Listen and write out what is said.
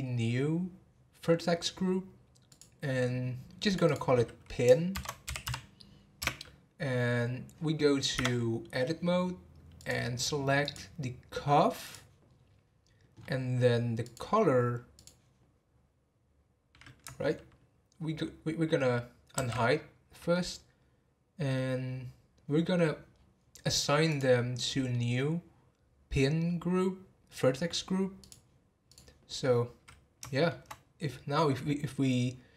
new vertex group, and just gonna call it pin. And we go to edit mode and select the cuff, and then the color, right? We're gonna unhide first, and we're gonna assign them to new pin group, vertex group. So yeah, if we